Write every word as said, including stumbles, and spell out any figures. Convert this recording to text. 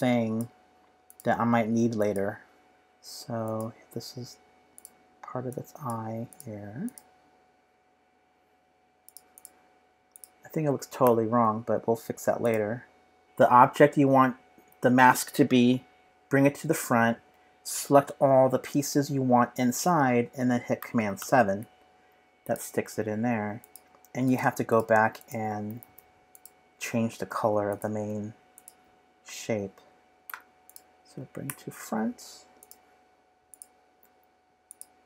thing that I might need later. So this is part of its eye here. I think it looks totally wrong, but we'll fix that later. The object you want the mask to be, bring it to the front, select all the pieces you want inside, and then hit Command seven. That sticks it in there. And you have to go back and change the color of the main shape. So bring to front.